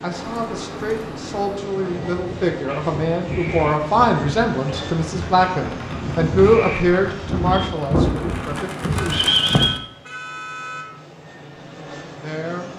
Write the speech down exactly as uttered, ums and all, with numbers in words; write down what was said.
I saw the straight, soldierly little figure of a man who bore a fine resemblance to Missus Blackham, and who appeared to marshal us with perfect precision. There